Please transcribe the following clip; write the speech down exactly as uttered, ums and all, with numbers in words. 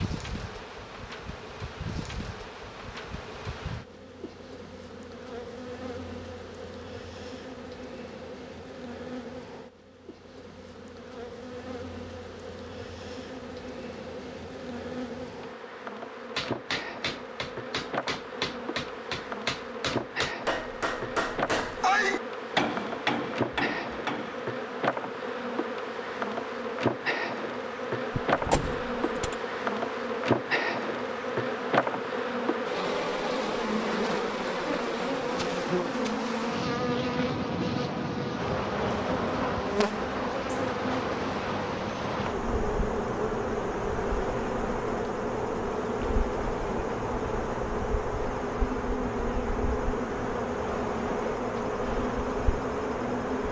(no speech)